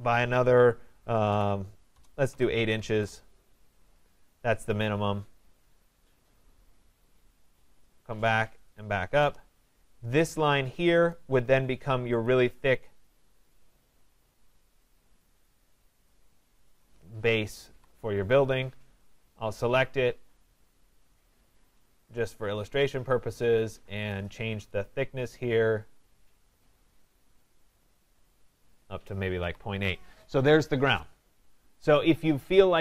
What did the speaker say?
by another, let's do 8 inches. That's the minimum. Come back and back up. This line here would then become your really thick base for your building. I'll select it just for illustration purposes and change the thickness here up to maybe like 0.8. So there's the ground. So if you feel like